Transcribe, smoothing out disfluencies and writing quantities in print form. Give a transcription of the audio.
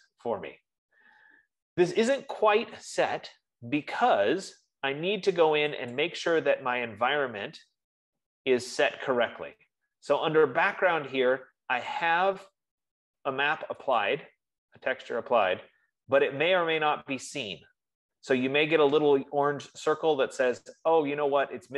for me. This isn't quite set because I need to go in and make sure that my environment is set correctly. So under background here, I have a map applied, a texture applied, but it may or may not be seen. So you may get a little orange circle that says, oh, you know what, it's